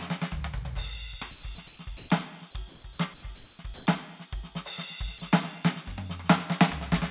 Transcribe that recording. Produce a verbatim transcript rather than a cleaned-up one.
(no speech)